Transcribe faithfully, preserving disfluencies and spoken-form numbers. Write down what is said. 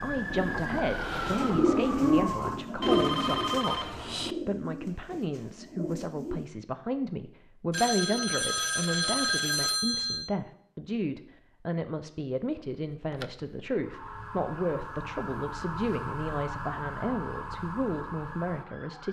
I jumped ahead, barely escaping the avalanche of cold, soft rock, but my companions, who were several paces behind me, were buried under it and undoubtedly met instant death. Subdued, and it must be admitted, in fairness to the truth, not worth the trouble of subduing in the eyes of the Han Airlords who ruled North America as